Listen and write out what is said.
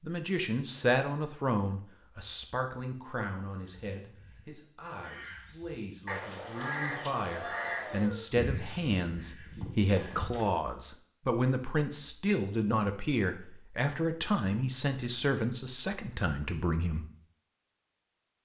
The magician sat on a throne, a sparkling crown on his head. His eyes blazed like a glowing fire, and instead of hands, he had claws. But when the prince still did not appear, after a time he sent his servants a second time to bring him.